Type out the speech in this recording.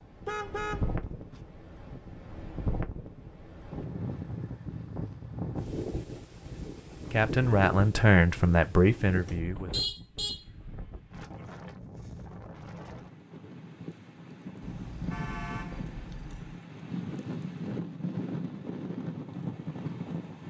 Captain Rattlin turned from that brief interview with